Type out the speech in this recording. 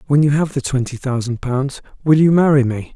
When you have the £20,000, will you marry me?